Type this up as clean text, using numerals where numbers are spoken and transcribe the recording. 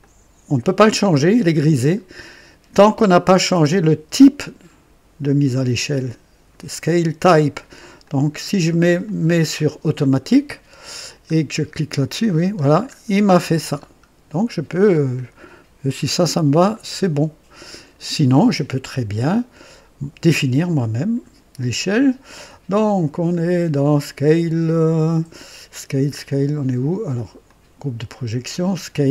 On ne peut pas le changer, il est grisé, tant qu'on n'a pas changé le type de mise à l'échelle, scale type. Donc si je mets sur automatique et que je clique là-dessus, oui, voilà, il m'a fait ça. Donc je peux, si ça me va, c'est bon. Sinon, je peux très bien définir moi-même l'échelle. Donc on est dans scale, on est où? Alors, groupe de projection, scale.